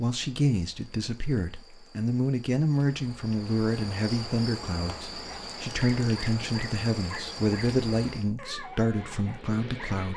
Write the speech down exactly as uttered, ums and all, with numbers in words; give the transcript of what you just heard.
While she gazed, it disappeared, and the moon again emerging from the lurid and heavy thunderclouds, she turned her attention to the heavens, where the vivid lightnings darted from cloud to cloud,